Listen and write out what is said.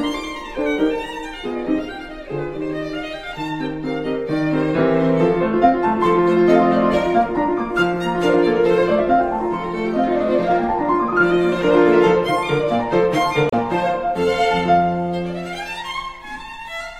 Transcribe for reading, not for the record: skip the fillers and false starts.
(no speech)